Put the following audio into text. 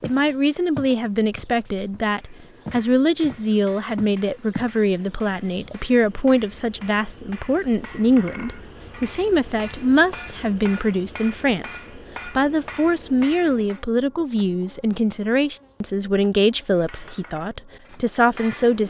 It might reasonably have been expected that, as religious zeal had made the recovery of the Palatinate appear a point of such vast importance in England, the same effect must have been produced in France by the force merely of political views and considerations would engage Philip, he thought, to soften so